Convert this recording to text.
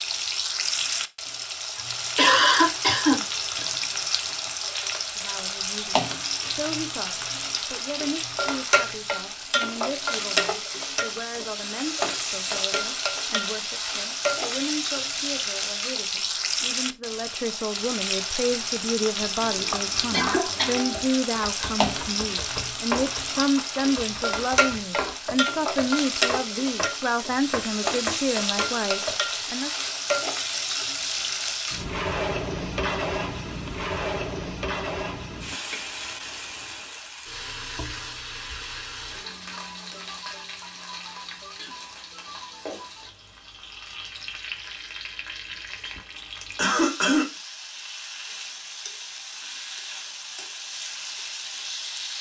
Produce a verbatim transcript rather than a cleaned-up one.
Wow, her beauty. So he thought. But yet amidst these happy thoughts, and in this evil life, that whereas all the men folk spoke well of her, and worshipped her, the women folk feared her or hated her, even to the lecherous old woman who had praised the beauty of her body to his coming. Then do thou come with me, and make some semblance of loving me, and suffer me to love thee. Ralph answered him with good cheer in like wise, and thus